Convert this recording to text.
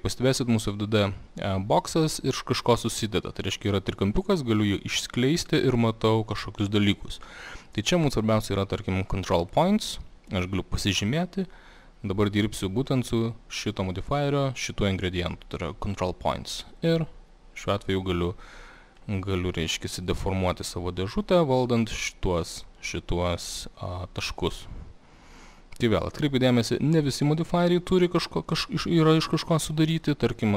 Pastebėsit, mūsų FDD boksas iš kažko susideda. Tai reiškia, yra trikampiukas, galiu jį išskleisti ir matau kažkokius dalykus. Tai čia mums svarbiausia yra, tarkim, control points. Aš galiu pasižymėti. Dabar dirbsiu būtent su šito modifierio, šituo ingredientu. Tai yra control points. Ir šiuo atveju galiu reiškia, deformuoti savo dėžutę, valdant šituos taškus. Tai vėl, atkreipiu dėmesį, ne visi modifieriai turi yra iš kažko sudaryti, tarkim,